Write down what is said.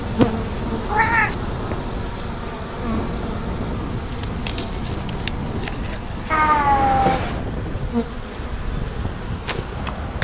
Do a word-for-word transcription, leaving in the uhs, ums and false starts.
(no speech)